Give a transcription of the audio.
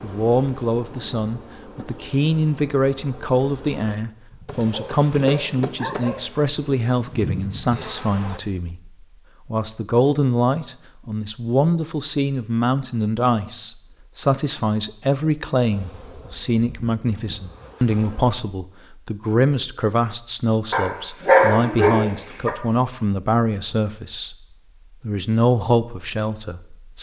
The warm glow of the sun, with the keen invigorating cold of the air, forms a combination which is inexpressibly health-giving and satisfying to me, whilst the golden light on this wonderful scene of mountain and ice satisfies every claim of scenic magnificence. Ending where possible, the grimmest crevassed snow slopes lie behind to cut one off from the barrier surface. There is no hope of shelter.